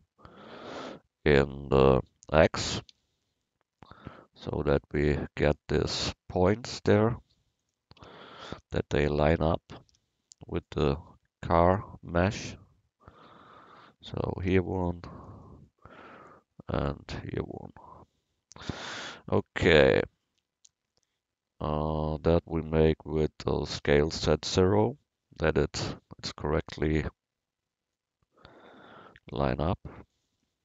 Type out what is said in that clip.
in the X so that we get these points there, that they line up with the car mesh. So here one and here one. Okay, that we make with the scale set 0, that it's correctly line up.